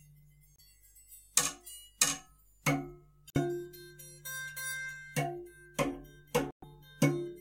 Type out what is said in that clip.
(no speech)